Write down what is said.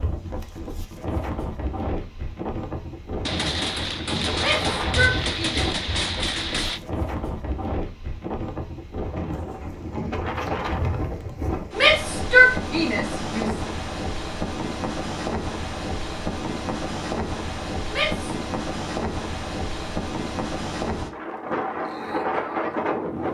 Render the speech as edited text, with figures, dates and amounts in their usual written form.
(no speech)